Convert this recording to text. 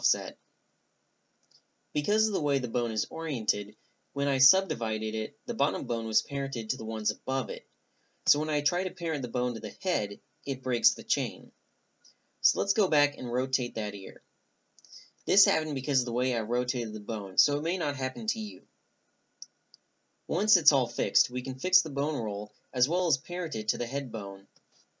offset. Because of the way the bone is oriented, when I subdivided it, the bottom bone was parented to the ones above it. So when I try to parent the bone to the head, it breaks the chain. So let's go back and rotate that ear. This happened because of the way I rotated the bone, so it may not happen to you. Once it's all fixed, we can fix the bone roll as well as parent it to the head bone.